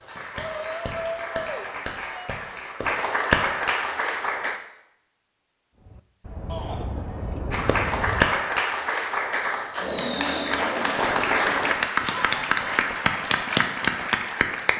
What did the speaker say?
(no speech)